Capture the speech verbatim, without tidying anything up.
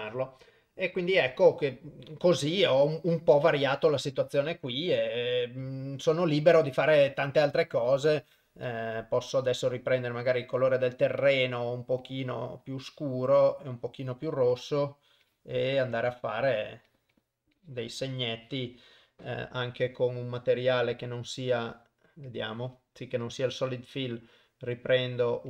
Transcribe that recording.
E quindi ecco che così ho un, un po' variato la situazione qui e mh, sono libero di fare tante altre cose. Eh, posso adesso riprendere magari il colore del terreno un pochino più scuro e un pochino più rosso e andare a fare dei segnetti eh, anche con un materiale che non sia, vediamo, sì, che non sia il solid fill. Riprendo